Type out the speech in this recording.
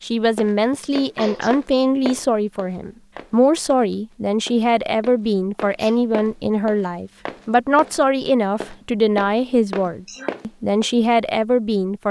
She was immensely and unfeignedly sorry for him. More sorry than she had ever been for anyone in her life, but not sorry enough to deny his words than she had ever been for